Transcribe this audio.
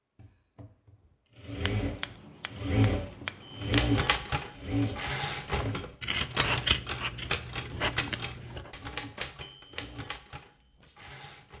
(no speech)